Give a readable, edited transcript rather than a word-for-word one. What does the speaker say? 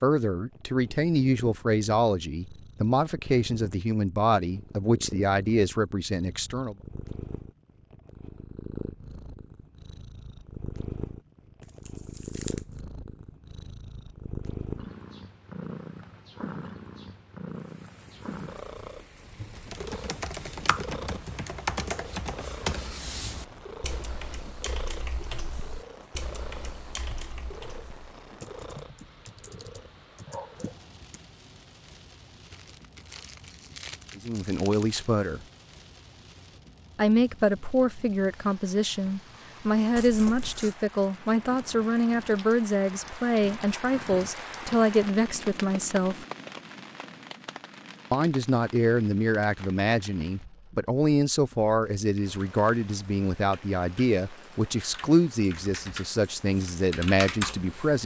Further, to retain the usual phraseology, the modifications of the human body, of which the ideas represent external with an oily sputter. I make but a poor figure at composition. My head is much too fickle. My thoughts are running after birds' eggs, play, and trifles, till I get vexed with myself. Mind does not err in the mere act of imagining, but only insofar as it is regarded as being without the idea, which excludes the existence of such things as it imagines to be present.